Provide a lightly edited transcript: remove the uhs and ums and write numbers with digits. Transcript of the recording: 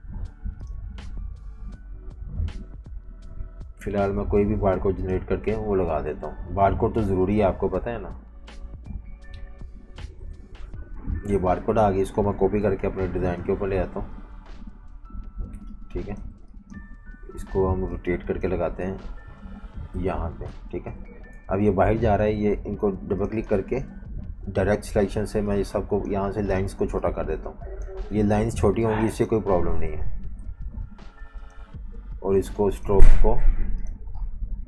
फ़िलहाल मैं कोई भी बारकोड जनरेट करके वो लगा देता हूँ। बारकोड तो ज़रूरी है, आपको पता है ना। ये बारकोड आ गई, इसको मैं कॉपी करके अपने डिज़ाइन के ऊपर ले आता हूँ। ठीक है, इसको हम रोटेट करके लगाते हैं यहाँ पे। ठीक है, अब ये बाहर जा रहा है, ये इनको डबल क्लिक करके डायरेक्ट सिलेक्शन से मैं ये सबको यहाँ से लाइंस को छोटा कर देता हूँ। ये लाइंस छोटी होंगी, इससे कोई प्रॉब्लम नहीं है। और इसको स्ट्रोक को